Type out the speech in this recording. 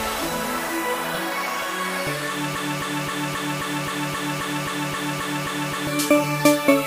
(no speech)